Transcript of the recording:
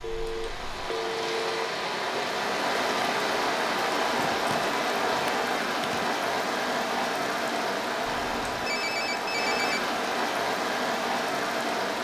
(no speech)